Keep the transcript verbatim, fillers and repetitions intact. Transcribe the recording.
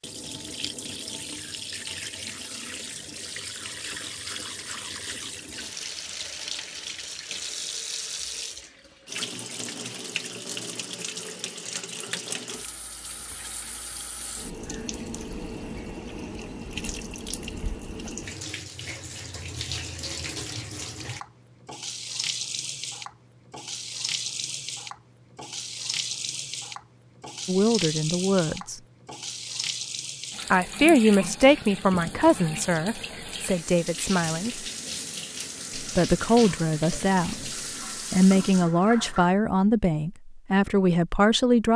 Wildered in the woods. "I fear you mistake me for my cousin, sir," said David, smiling. But the cold drove us out, and making a large fire on the bank, after we had partially dried